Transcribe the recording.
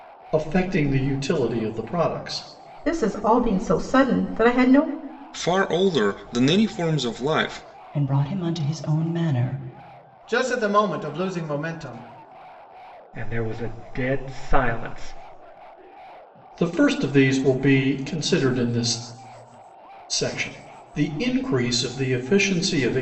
affecting the utility of the products. This has all been so sudden that I had no... Far older than any forms of life. And brought him unto his own manner. Just at the moment of losing momentum. And there was a dead silence. The first of these will be considered in this section. The increase of the efficiency of